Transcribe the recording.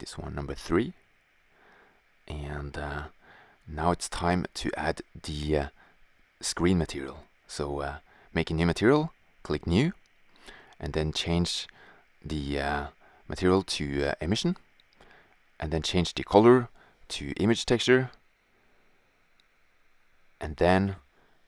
this one, number 3. And now it's time to add the screen material. So make a new material, click new, and then change the material to emission, and then change the color to image texture, and then